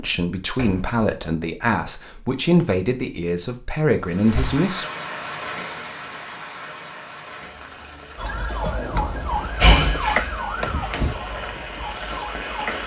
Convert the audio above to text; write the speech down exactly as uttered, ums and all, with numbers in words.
between Pallet and the ass, which invaded the ears of Peregrine and his mistress.